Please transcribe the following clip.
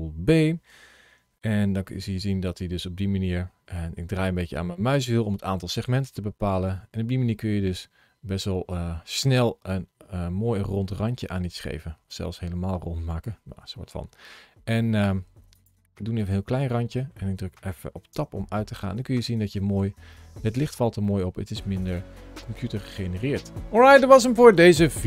B. En dan zie je zien dat hij dus op die manier, en ik draai een beetje aan mijn muiswiel om het aantal segmenten te bepalen. En op die manier kun je dus best wel snel een mooi rond randje aan iets geven. Zelfs helemaal rond maken, nou, soort van. En ik doe nu even een heel klein randje en ik druk even op tab om uit te gaan. Dan kun je zien dat je mooi, het licht valt er mooi op, het is minder computer gegenereerd. Alright, dat was hem voor deze video.